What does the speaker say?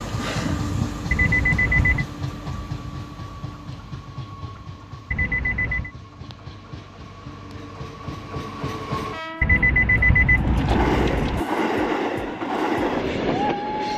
(no speech)